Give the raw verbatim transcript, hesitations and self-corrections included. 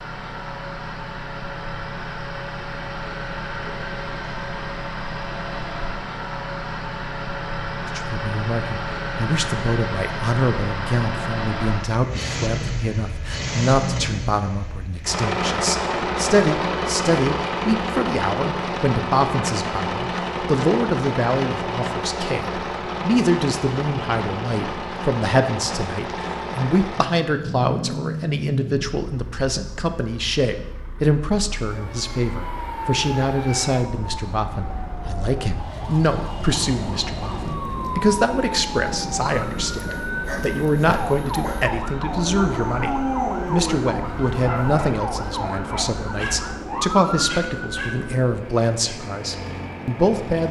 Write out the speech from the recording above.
I wish the boat of my honorable and gallant friend would be endowed with philanthropy enough not to turn bottom upward and extinguish us. Steady, steady, weep for the hour, when to Baffin's is bound, the lord of the valley with offers came. Neither does the moon hide her light from the heavens tonight, and weep behind her clouds or any individual in the present company's shade. It impressed her in his favor, for she nodded aside to Mister Boffin. I like him. No, pursued Mister Boffin, because that would express, as I understand it, that you were not going to do anything to deserve your money. Mister Wegg, who had had nothing else in his mind for several nights, took off his spectacles with an air of bland surprise. Both bad